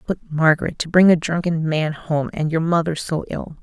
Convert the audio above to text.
with Margaret to bring a drunken man home and your mother so ill.